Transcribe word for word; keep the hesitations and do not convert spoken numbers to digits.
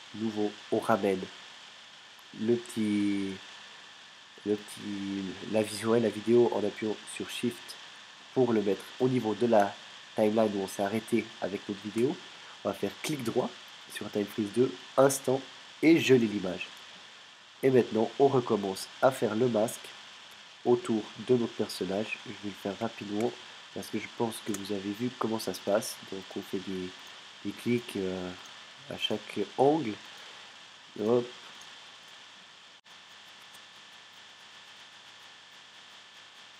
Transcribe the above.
nouveau Oramed. Le petit, le petit, la vision et la vidéo en appuyant sur Shift pour le mettre au niveau de la timeline où on s'est arrêté avec notre vidéo. On va faire clic droit sur Time Freeze deux, instant, et geler l'image. Et maintenant, on recommence à faire le masque autour de notre personnage. Je vais le faire rapidement parce que je pense que vous avez vu comment ça se passe. Donc on fait des, des clics euh, à chaque angle. Hop.